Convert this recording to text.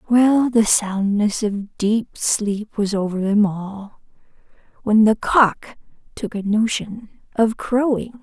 Well, the soundness of deep sleep was over them all, when the cock took a notion of crowing.